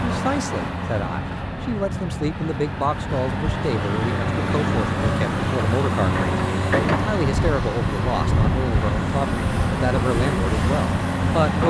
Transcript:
Precisely, said I. She lets them sleep in the big box stalls of her stable where the extra coach horses are kept before the motor car train. Entirely hysterical over the loss not only of her own property, but that of her landlord as well. But